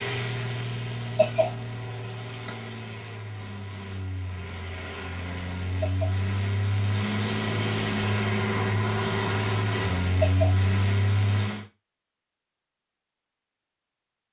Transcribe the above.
(no speech)